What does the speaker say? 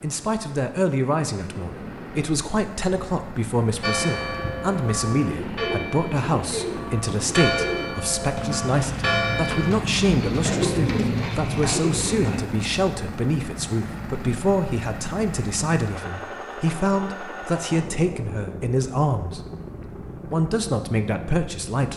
In spite of their early rising that morning, it was quite 10 o'clock before Miss Priscilla and Miss Amelia had brought her house into the state of speckless nicety that would not shame the lustrous things that were so soon to be sheltered beneath its roof. But before he had time to decide anything, he found that he had taken her in his arms. One does not make that purchase lightly.